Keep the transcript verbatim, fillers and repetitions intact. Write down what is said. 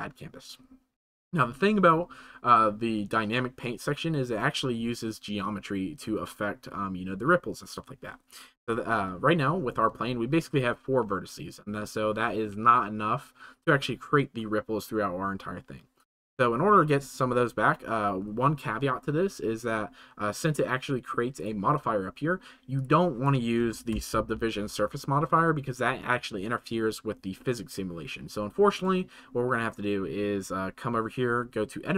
pad canvas. Now, the thing about uh, the dynamic paint section is it actually uses geometry to affect, um, you know, the ripples and stuff like that. So uh, right now with our plane, we basically have four vertices, and that, so that is not enough to actually create the ripples throughout our entire thing. So in order to get some of those back, uh, one caveat to this is that uh, since it actually creates a modifier up here, you don't want to use the subdivision surface modifier because that actually interferes with the physics simulation. So unfortunately, what we're going to have to do is uh, come over here, go to edit